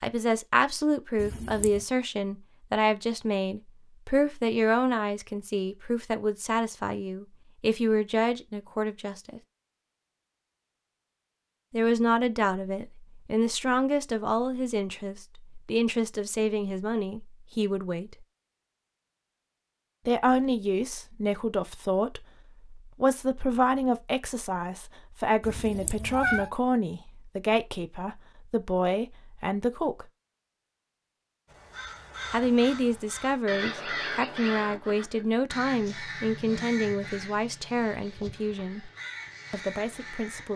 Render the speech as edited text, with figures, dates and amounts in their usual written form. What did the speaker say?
I possess absolute proof of the assertion that I have just made, proof that your own eyes can see, proof that would satisfy you if you were judge in a court of justice. There was not a doubt of it. In the strongest of all his interest, the interest of saving his money, he would wait. Their only use, Nekhludoff thought, was the providing of exercise for Agrafena Petrovna Korny, the gatekeeper, the boy, and the cook. Having made these discoveries, Captain Wragge wasted no time in contending with his wife's terror and confusion. Of the basic principles